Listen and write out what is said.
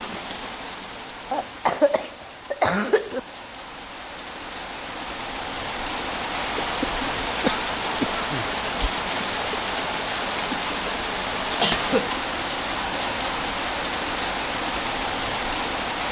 (no speech)